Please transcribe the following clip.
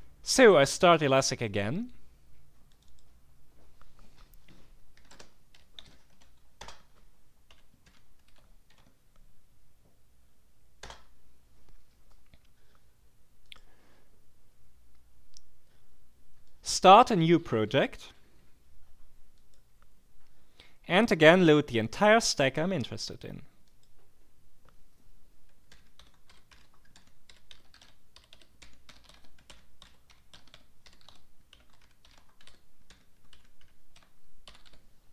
So I start Elastic again. Start a new project. And again load the entire stack I'm interested in.